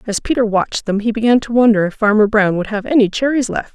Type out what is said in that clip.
As Peter watched them, he began to wonder if Farmer Brown would have any cherries left.